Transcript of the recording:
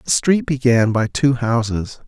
The street began by 2 houses.